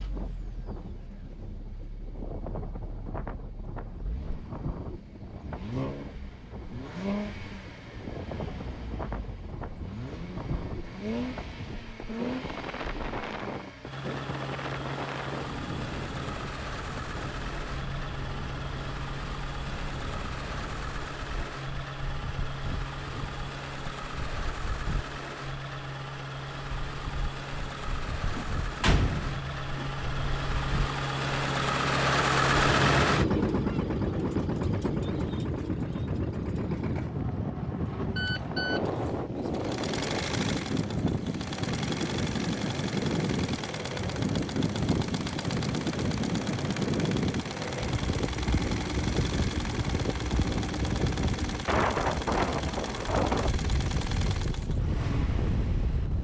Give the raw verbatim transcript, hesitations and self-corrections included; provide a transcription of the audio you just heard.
(no speech)